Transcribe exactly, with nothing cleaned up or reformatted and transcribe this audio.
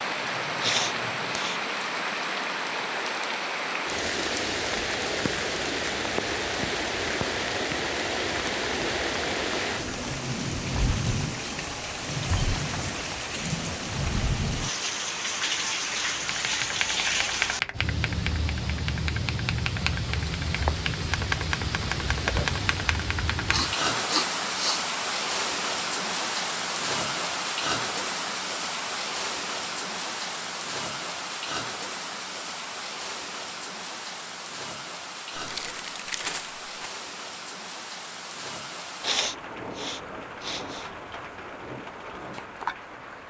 (no speech)